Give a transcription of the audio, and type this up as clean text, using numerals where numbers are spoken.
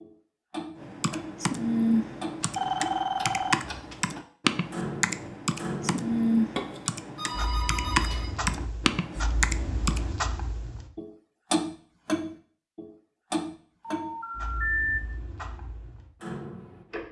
(no speech)